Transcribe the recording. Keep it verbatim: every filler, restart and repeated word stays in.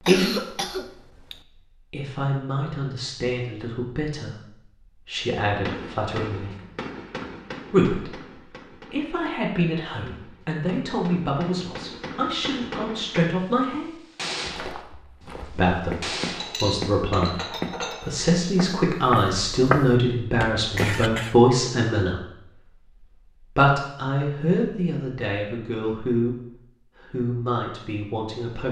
If I might understand a little better, she added flutteringly. Rupert, if I had been at home and they told me Bubba was lost, I should have gone straight off my head. Bat them, was the reply. But Cecily's quick eyes still noted embarrassment in both voice and manner. But I heard the other day of a girl who, who might be wanting a post.